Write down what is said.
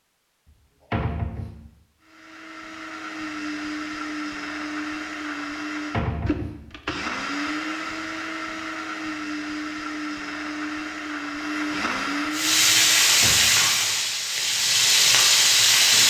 (no speech)